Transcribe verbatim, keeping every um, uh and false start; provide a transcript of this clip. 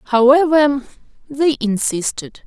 However, they insisted.